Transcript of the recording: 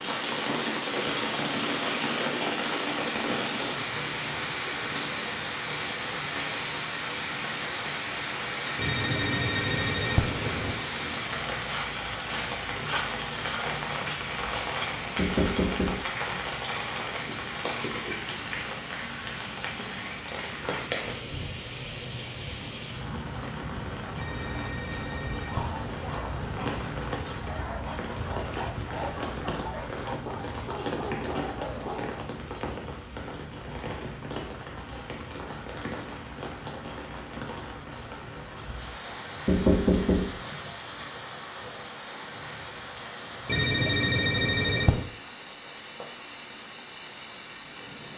(no speech)